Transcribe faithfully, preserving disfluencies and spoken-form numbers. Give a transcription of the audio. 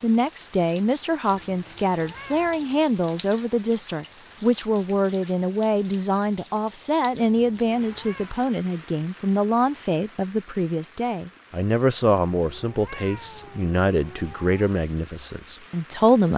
The next day, Mister Hawkins scattered flaring handbills over the district, which were worded in a way designed to offset any advantage his opponent had gained from the lawn fete of the previous day. I never saw more simple tastes united to greater magnificence, and told him